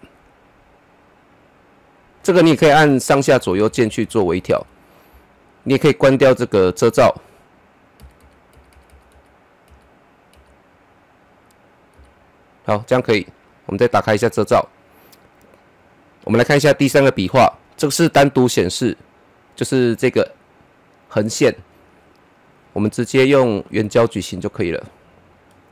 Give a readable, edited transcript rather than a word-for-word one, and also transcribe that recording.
这个你也可以按上下左右键去做微调，你也可以关掉这个遮罩。好，这样可以。我们再打开一下遮罩，我们来看一下第三个笔画，这个是单独显示，就是这个横线，我们直接用圆胶矩形就可以了。